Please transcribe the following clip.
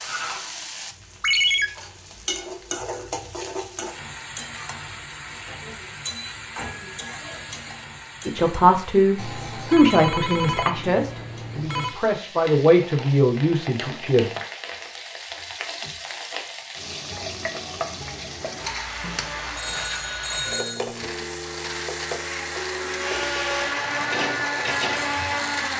It shall pass to... Whom shall I put in, Mr. Ashurst? It is impressed by the weight of your usage each year.